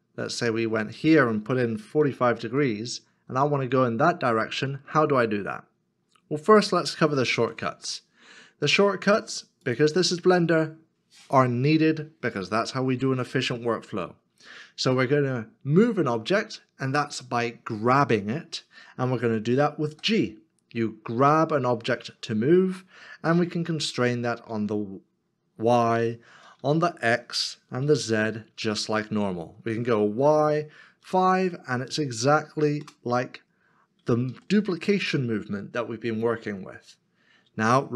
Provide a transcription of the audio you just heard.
let's say we went here and put in 45 degrees, and I want to go in that direction, how do I do that? Well, first let's cover the shortcuts. The shortcuts, because this is Blender, are needed because that's how we do an efficient workflow. So we're going to move an object, and that's by grabbing it, and we're going to do that with G. You grab an object to move, and we can constrain that on the Y, on the X, and the Z, just like normal. We can go Y, 5, and it's exactly like the duplication movement that we've been working with. Now,